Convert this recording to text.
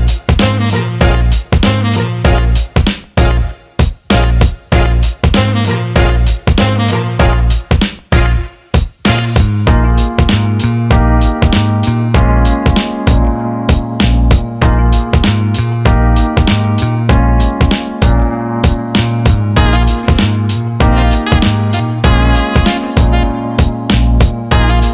(no speech)